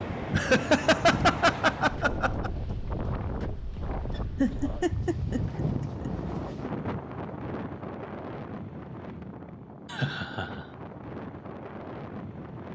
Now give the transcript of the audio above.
(no speech)